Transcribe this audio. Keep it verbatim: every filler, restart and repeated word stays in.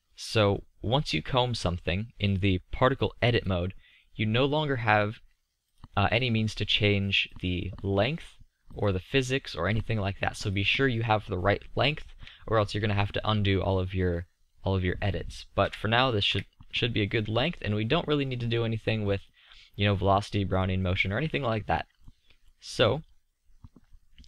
So once you comb something in the particle edit mode, you no longer have uh, any means to change the length or the physics or anything like that. So be sure you have the right length, or else you're going to have to undo all of your all of your edits. But for now, this should should be a good length, and we don't really need to do anything with, you know, velocity, Brownian motion, or anything like that. So